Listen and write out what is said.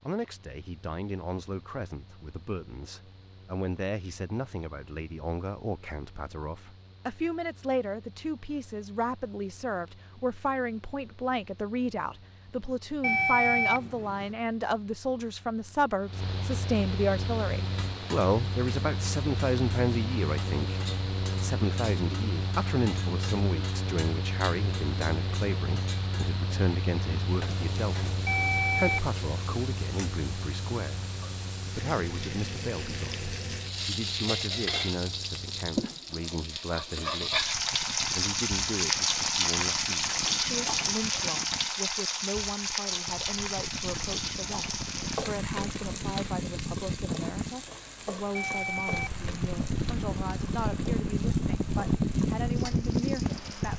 On the next day he dined in Onslow Crescent with the Burtons, and when there he said nothing about Lady Ongar or Count Pateroff. A few minutes later, the two pieces, rapidly served, were firing point-blank at the redoubt. The platoon firing of the line and of the soldiers from the suburbs sustained the artillery. Well, there is about £7,000 a year, I think. 7,000 a year. After an interval of some weeks, during which Harry had been down at Clavering and had returned again to his work at the Adelphi, Count Pateroff called again in Bloomsbury Square. But Harry was at Mr. Bailey's office. He did too much of this, you know, said the Count, raising his glass to his lips. And he didn't do it with 61 lackeys. This lynch law, with which no one party had any right to approach the rest, for it has been applied by the Republic of America, as well as by the monarchy in Europe. Enjolras did not appear to be listening, but had anyone been near him, that